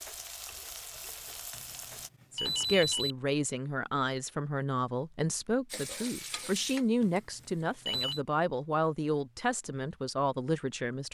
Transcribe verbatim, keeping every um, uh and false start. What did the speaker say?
Scarcely raising her eyes from her novel, and spoke the truth, for she knew next to nothing of the Bible, while the Old Testament was all the literature Mister